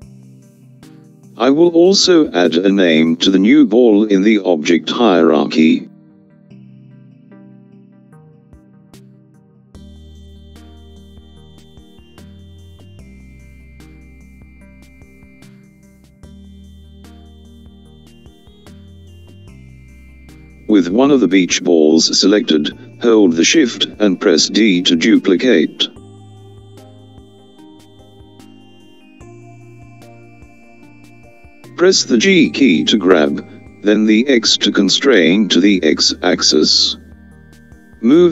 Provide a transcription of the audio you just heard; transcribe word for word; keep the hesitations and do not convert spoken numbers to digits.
I will also add a name to the new ball in the object hierarchy. With one of the beach balls selected, hold the Shift and press D to duplicate. Press the G key to grab, then the X to constrain to the X-axis. Move